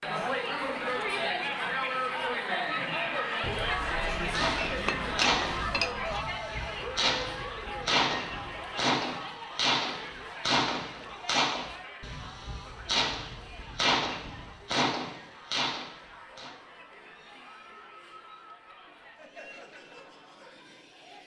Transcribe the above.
(no speech)